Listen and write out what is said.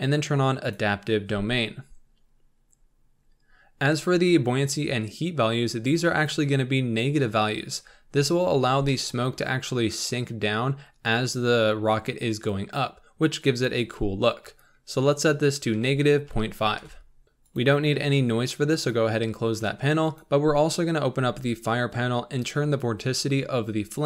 and then turn on adaptive domain. As for the buoyancy and heat values, these are actually going to be negative values. This will allow the smoke to actually sink down as the rocket is going up, which gives it a cool look. So let's set this to -0.5. We don't need any noise for this, so go ahead and close that panel, but we're also going to open up the fire panel and turn the vorticity of the flame